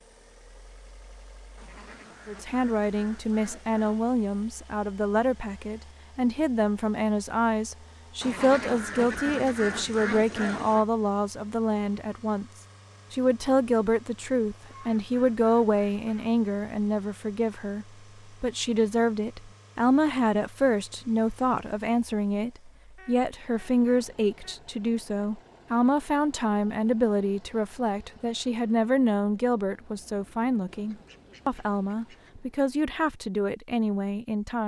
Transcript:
Edward's handwriting to Miss Anna Williams out of the letter packet and hid them from Anna's eyes, she felt as guilty as if she were breaking all the laws of the land at once. She would tell Gilbert the truth, and he would go away in anger and never forgive her. But she deserved it. Alma had at first no thought of answering it, yet her fingers ached to do so. Alma found time and ability to reflect that she had never known Gilbert was so fine-looking. Off, Alma, because you'd have to do it anyway in time.